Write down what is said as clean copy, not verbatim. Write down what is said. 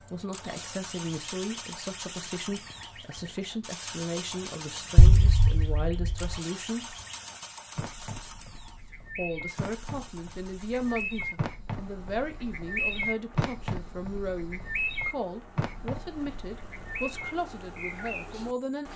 Was not the excessive mystery of such a position a sufficient explanation of the strangest and wildest resolution? Hold her apartment in the Via Margutta on the very evening of her departure from Rome, called, was admitted, was closeted with her for more than an